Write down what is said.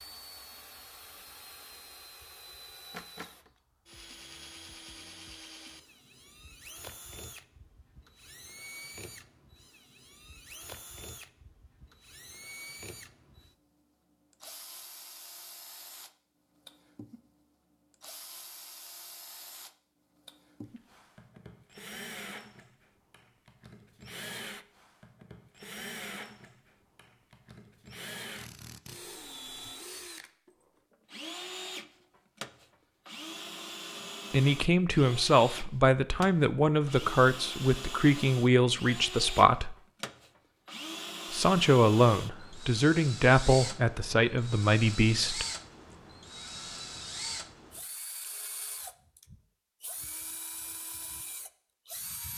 And he came to himself by the time that one of the carts with the creaking wheels reached the spot. Sancho alone, deserting Dapple at the sight of the mighty beast.